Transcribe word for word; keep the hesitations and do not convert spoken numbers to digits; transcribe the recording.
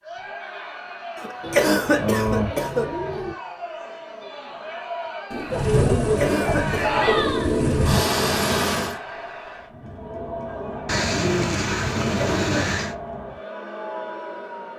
(no speech)